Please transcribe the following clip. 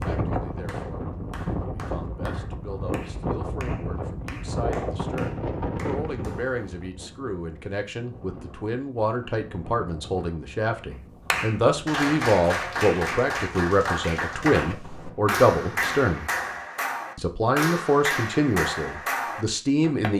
Actively, therefore, it will be found best to build out a steel framework from each side of the stern for holding the bearings of each screw in connection with the twin watertight compartments holding the shafting, and thus will be evolved what will practically represent a twin or double stern. Supplying the force continuously, the steam in the